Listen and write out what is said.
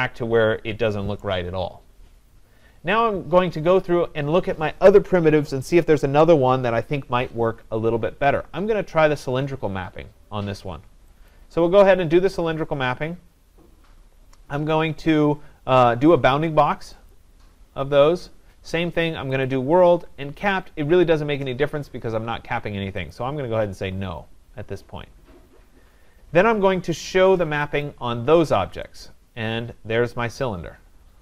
back to where it doesn't look right at all. Now I'm going to go through and look at my other primitives and see if there's another one that I think might work a little bit better. I'm going to try the cylindrical mapping on this one. So we'll go ahead and do the cylindrical mapping. I'm going to do a bounding box of those. Same thing, I'm going to do world and capped. It really doesn't make any difference because I'm not capping anything. So I'm going to go ahead and say no at this point. Then I'm going to show the mapping on those objects. And there's my cylinder.